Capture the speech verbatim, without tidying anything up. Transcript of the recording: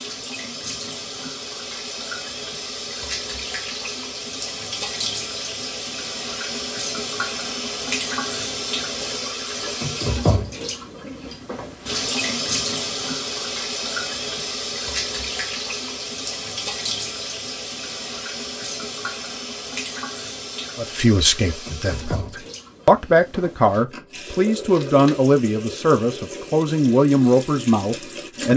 But few escaped the death penalty. Walked back to the car, pleased to have done Olivia the service of closing William Roper's mouth